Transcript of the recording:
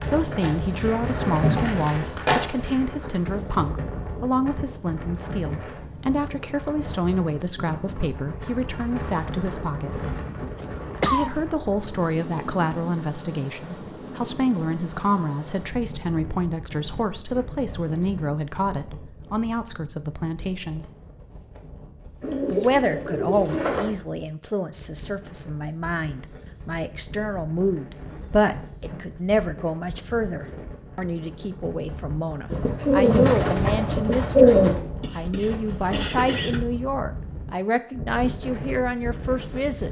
So saying, he drew out a small stone wallet, which contained his tinder of punk, along with his flint and steel, and after carefully stowing away the scrap of paper, he returned the sack to his pocket. He had heard the whole story of that collateral investigation, how Spangler and his comrades had traced Henry Poindexter's horse to the place where the negro had caught it, on the outskirts of the plantation. The weather could always easily influence the surface of my mind, my external mood, but it could never go much further. I warned you to keep away from Mona. I knew a mansion mistress. I knew you by sight in New York. I recognized you here on your first visit.